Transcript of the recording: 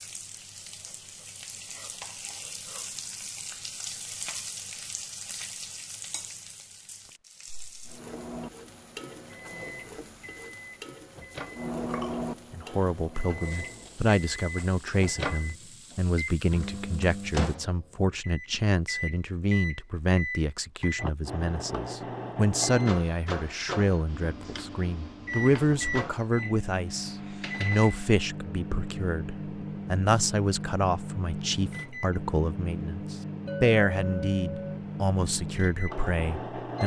Horrible pilgrimage, but I discovered no trace of him, and was beginning to conjecture that some fortunate chance had intervened to prevent the execution of his menaces, when suddenly I heard a shrill and dreadful scream. The rivers were covered with ice, and no fish could be procured, and thus I was cut off from my chief article of maintenance. Bear had indeed almost secured her prey,